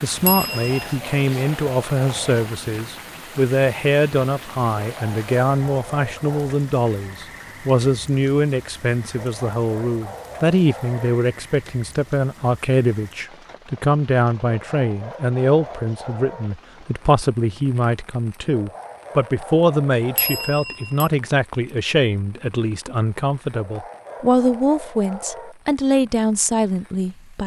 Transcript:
The smart maid who came in to offer her services, with her hair done up high and a gown more fashionable than Dolly's, was as new and expensive as the whole room. That evening they were expecting Stepan Arkadyevitch to come down by train, and the old prince had written that possibly he might come too. But before the maid she felt, if not exactly ashamed, at least uncomfortable. While the wolf went and lay down silently